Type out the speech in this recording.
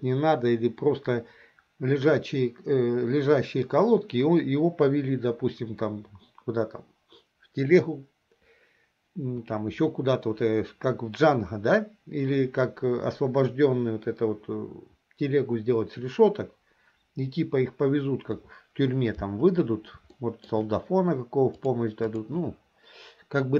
не надо, или просто лежащие колодки, его повели, допустим, там куда-то в телегу, там еще куда-то, вот, как в Джанго, да, или как освобожденный, вот это вот телегу сделать с решеток, и типа их повезут, как в тюрьме, там выдадут, вот солдафона какого в помощь дадут, ну, как бы